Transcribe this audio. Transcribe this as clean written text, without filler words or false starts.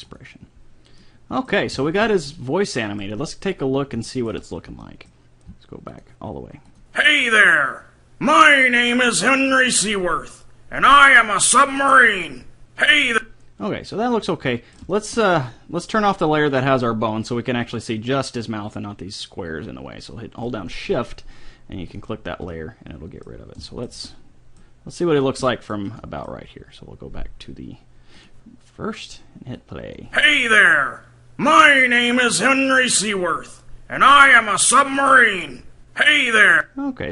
expression. Okay, so we got his voice animated. Let's take a look and see what it's looking like. Let's go back all the way. Hey there! My name is Henry Seaworth, and I am a submarine. Hey there! Okay, so that looks okay. Let's turn off the layer that has our bone so we can actually see just his mouth and not these squares in the way. So hold down Shift, and you can click that layer, and it'll get rid of it. So let's see what it looks like from about right here. So we'll go back to the first and hit play. Hey there! My name is Henry Seaworth, and I am a submarine. Hey there! Okay.